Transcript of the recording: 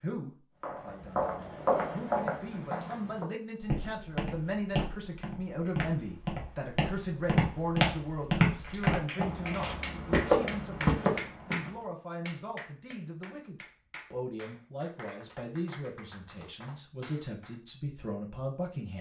Who? Replied Duncan. Who can it be but some malignant enchanter of the many that persecute me out of envy, that accursed race born into the world to obscure and bring to naught the achievements of the good, and glorify and exalt the deeds of the wicked? Odium, likewise, by these representations, was attempted to be thrown upon Buckingham.